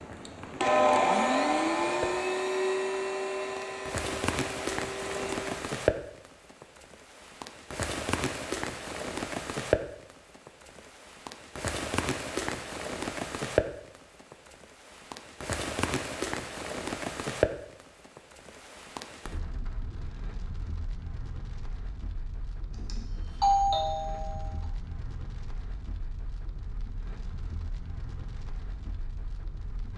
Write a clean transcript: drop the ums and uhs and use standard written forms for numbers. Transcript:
(no speech)